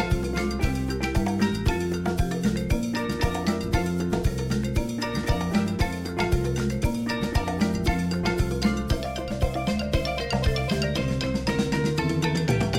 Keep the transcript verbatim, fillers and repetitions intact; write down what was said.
(no speech)